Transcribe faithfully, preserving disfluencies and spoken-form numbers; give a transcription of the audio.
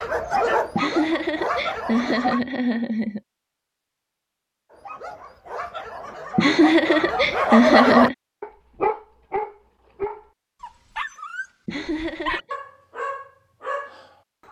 (no speech)